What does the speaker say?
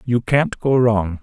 You can't go wrong.